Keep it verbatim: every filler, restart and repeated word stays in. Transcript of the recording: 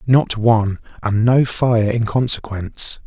not one, and no fire in consequence.